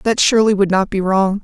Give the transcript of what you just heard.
That surely would not be wrong.